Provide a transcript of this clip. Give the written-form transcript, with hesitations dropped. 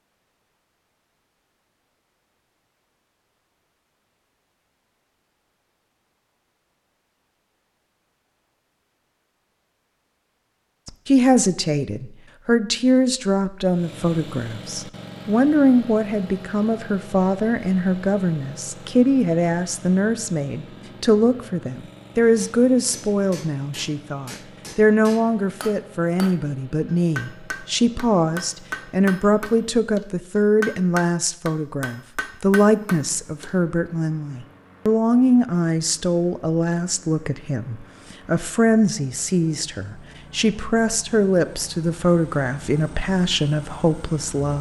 She hesitated. Her tears dropped on the photographs. Wondering what had become of her father and her governess, Kitty had asked the nursemaid to look for them. They're as good as spoiled now, she thought. They're no longer fit for anybody but me. She paused and abruptly took up the third and last photograph, the likeness of Herbert Linley. Her longing eyes stole a last look at him. A frenzy seized her. She pressed her lips to the photograph in a passion of hopeless love.